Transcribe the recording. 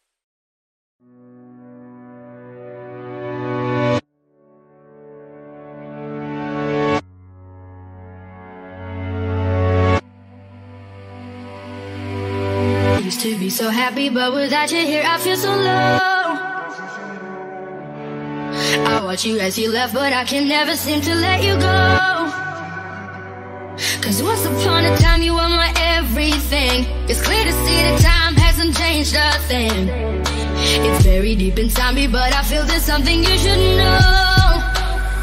Used to be so happy, but without you here I feel so low. I watch you as you left, but I can never seem to let you go. Cause once upon a time you were my everything. It's clear to see that time hasn't changed a thing. It's very deep inside me, but I feel there's something you should know.